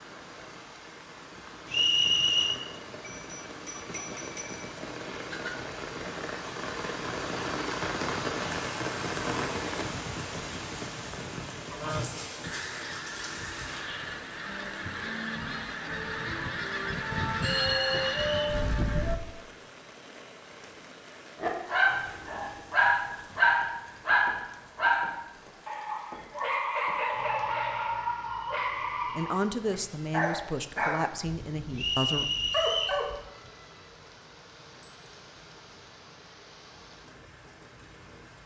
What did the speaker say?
And onto this the man was pushed, collapsing in a heap.